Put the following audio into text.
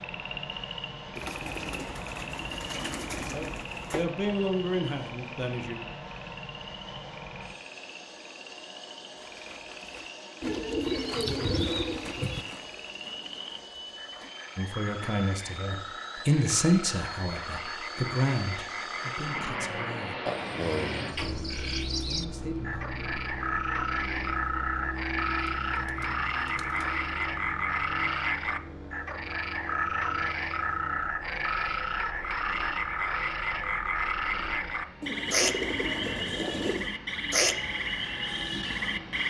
They'll be longer in hand than if you... And for your kindness to her. In the centre, however, the ground had been cut away. Almost hidden.